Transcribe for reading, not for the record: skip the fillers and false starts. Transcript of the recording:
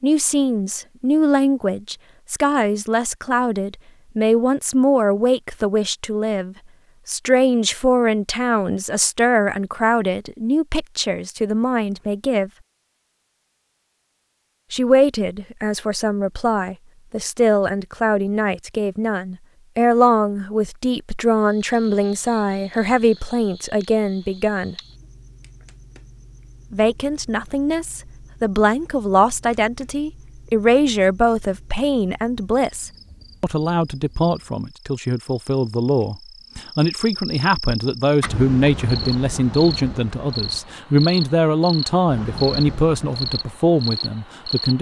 New scenes, new language, skies less clouded, may once more wake the wish to live. Strange foreign towns, astir and crowded, new pictures to the mind may give. She waited, as for some reply. The still and cloudy night gave none. Ere long, with deep-drawn trembling sigh, her heavy plaint again begun. Vacant nothingness? The blank of lost identity? Erasure both of pain and bliss. Not allowed to depart from it till she had fulfilled the law. And it frequently happened that those to whom nature had been less indulgent than to others remained there a long time before any person offered to perform with them the condition